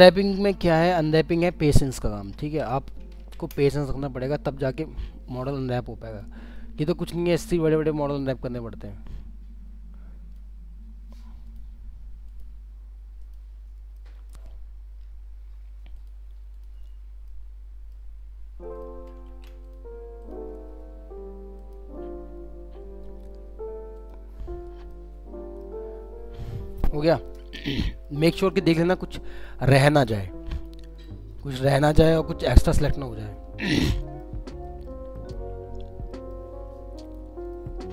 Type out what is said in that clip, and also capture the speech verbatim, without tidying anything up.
Unwrapping में क्या है, अनरैपिंग है पेशेंस का काम, ठीक है। आपको पेशेंस रखना पड़ेगा तब जाके मॉडल अनरैप हो पाएगा। ये तो कुछ नहीं है, ऐसे बड़े बड़े मॉडल अनरैप करने पड़ते हैं। हो गया। मेक श्योर कि देख लेना कुछ रह ना जाए, कुछ रह ना जाए और कुछ एक्स्ट्रा सेलेक्ट ना हो जाए।